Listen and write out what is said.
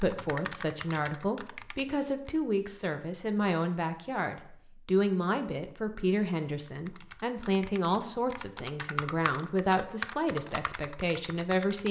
put forth such an article because of 2 weeks' service in my own backyard, doing my bit for Peter Henderson and planting all sorts of things in the ground without the slightest expectation of ever seeing